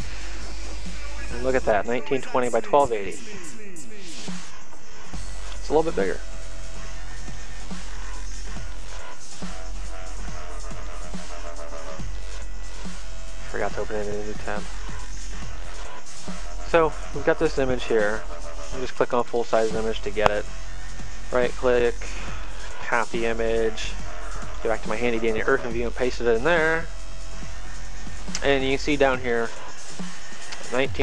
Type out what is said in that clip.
And look at that, 1920 by 1280. It's a little bit bigger. Forgot to open it in a new tab. So we've got this image here. You just click on full size image to get it. Right click, copy image, go back to my handy dandy Earthing view and paste it in there. And you can see down here,